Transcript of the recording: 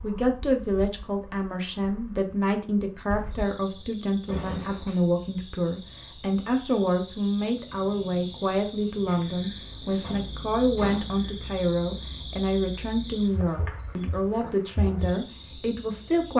We got to a village called Amersham that night in the character of two gentlemen up on a walking tour, and afterwards we made our way quietly to London, whence McCoy went on to Cairo, and I returned to New York. And I left the train there. It was still quite